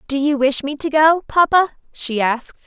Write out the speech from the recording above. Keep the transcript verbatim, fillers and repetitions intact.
Do you wish me to go, Papa? She asked.